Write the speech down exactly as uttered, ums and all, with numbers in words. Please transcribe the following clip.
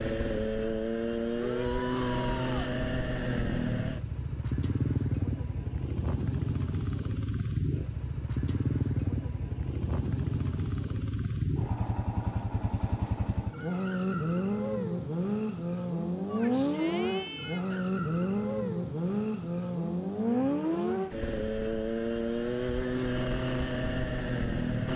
(no speech)